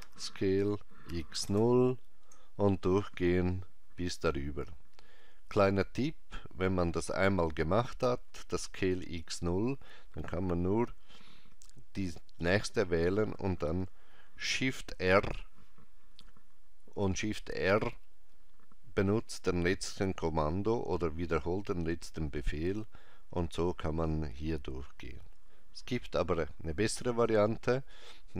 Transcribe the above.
Scale x0 und durchgehen bis darüber. Kleiner Tipp, wenn man das einmal gemacht hat, das Scale x0, dann kann man nur die nächste wählen und dann Shift R, und Shift R benutzt den letzten Kommando oder wiederholt den letzten Befehl, und so kann man hier durchgehen. Es gibt aber eine bessere Variante,